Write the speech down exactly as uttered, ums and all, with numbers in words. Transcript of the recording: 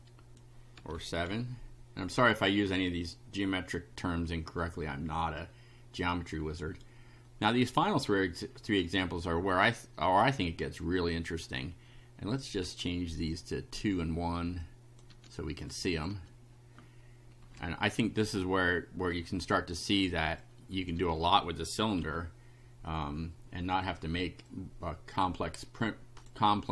or seven. And I'm sorry if I use any of these geometric terms incorrectly. I'm not a geometry wizard. Now these final three, three examples are where I, th or I think it gets really interesting. And let's just change these to two and one so we can see them. And I think this is where, where you can start to see that you can do a lot with the cylinder um, and not have to make a complex print complex